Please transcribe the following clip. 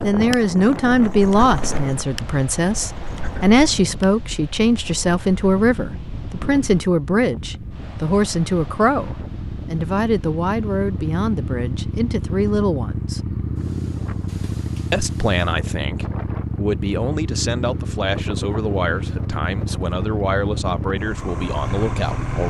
"Then there is no time to be lost," answered the princess. And as she spoke, she changed herself into a river, the prince into a bridge, the horse into a crow, and divided the wide road beyond the bridge into 3 little ones. The best plan, I think, would be only to send out the flashes over the wires at times when other wireless operators will be on the lookout.